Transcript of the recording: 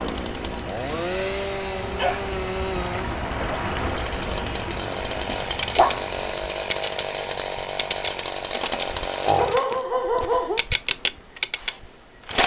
(no speech)